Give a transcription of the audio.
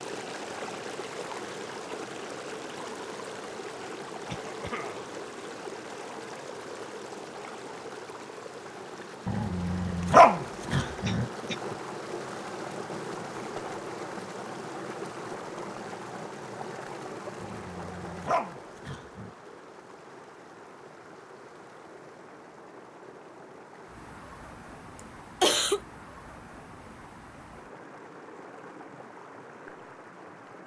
(no speech)